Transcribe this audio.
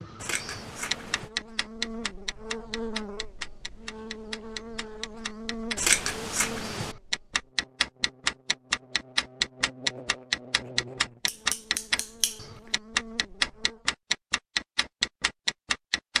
(no speech)